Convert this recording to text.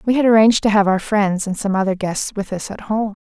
We had arranged to have our friends and some other guests with us at home.